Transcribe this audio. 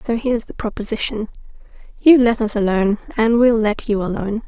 So here's the proposition. You let us alone, and we'll let you alone.